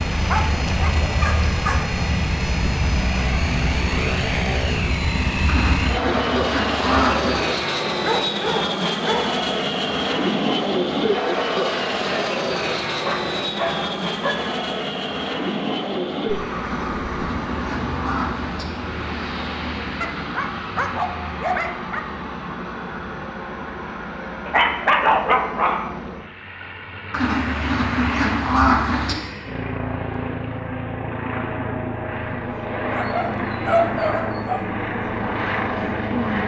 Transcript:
(no speech)